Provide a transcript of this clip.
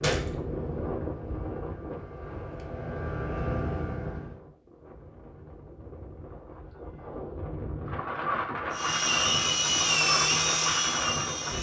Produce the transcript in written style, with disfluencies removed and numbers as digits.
(no speech)